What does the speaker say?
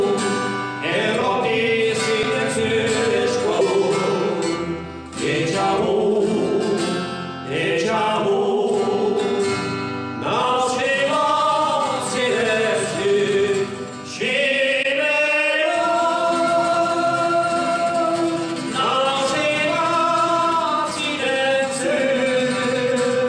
(no speech)